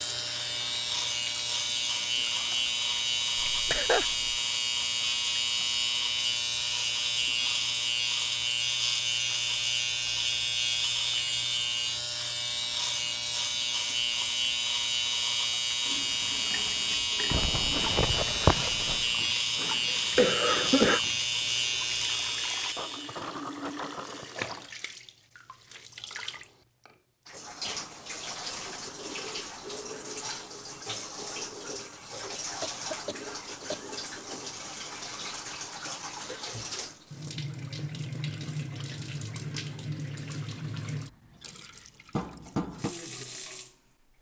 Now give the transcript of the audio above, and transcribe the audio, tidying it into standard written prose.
(no speech)